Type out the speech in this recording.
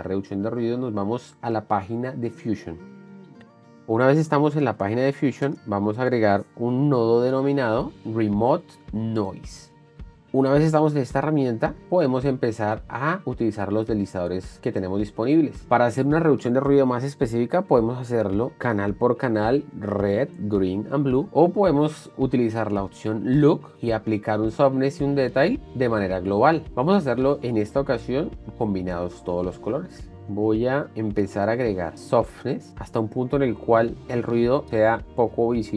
reducción de ruido, nos vamos a la página de Fusion. Una vez estamos en la página de Fusion, vamos a agregar un nodo denominado Remote Noise. Una vez estamos en esta herramienta, podemos empezar a utilizar los deslizadores que tenemos disponibles. Para hacer una reducción de ruido más específica, podemos hacerlo canal por canal, red, green and blue, o podemos utilizar la opción look y aplicar un softness y un detail de manera global. Vamos a hacerlo en esta ocasión combinados todos los colores. Voy a empezar a agregar softness hasta un punto en el cual el ruido sea poco visible.